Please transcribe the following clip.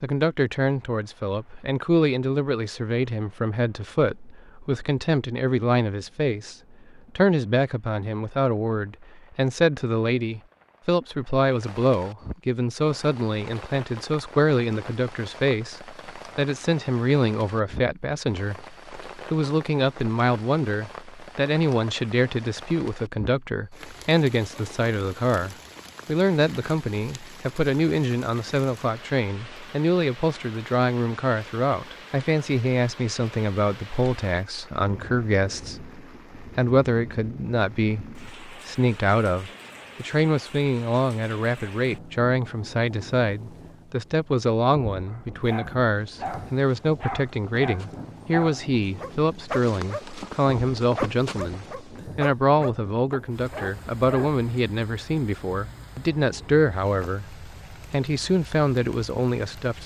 The conductor turned towards Philip, and coolly and deliberately surveyed him from head to foot, with contempt in every line of his face, turned his back upon him without a word, and said to the lady. Philip's reply was a blow, given so suddenly and planted so squarely in the conductor's face, that it sent him reeling over a fat passenger, who was looking up in mild wonder that anyone should dare to dispute with the conductor, and against the side of the car. We learned that the company have put a new engine on the 7 o'clock train, and newly upholstered the drawing-room car throughout. I fancy he asked me something about the poll tax on curb guests, and whether it could not be sneaked out of. The train was swinging along at a rapid rate, jarring from side to side. The step was a long one between the cars, and there was no protecting grating. Here was he, Philip Sterling, calling himself a gentleman, in a brawl with a vulgar conductor about a woman he had never seen before. It did not stir, however, and he soon found that it was only a stuffed